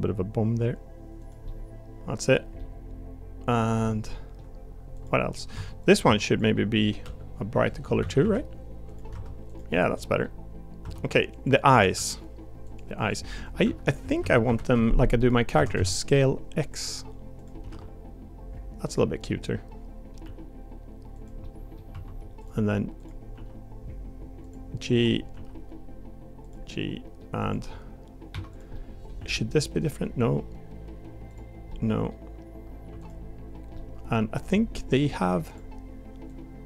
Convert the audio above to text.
Bit of a bomb there. That's it. And what else? This one should maybe be a brighter color too, right? Yeah, that's better. Okay, the eyes. The eyes. I think I want them like I do my characters, scale X. That's a little bit cuter. And then G, and should this be different? No. No. And I think they have